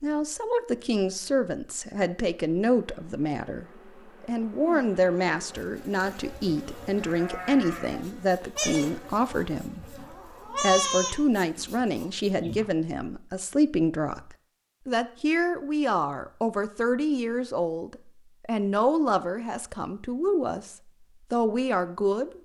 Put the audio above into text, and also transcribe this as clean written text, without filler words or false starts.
Now some of the king's servants had taken note of the matter, and warned their master not to eat and drink anything that the queen offered him, as for 2 nights running she had given him a sleeping draught. That here we are, over 30 years old, and no lover has come to woo us, though we are good,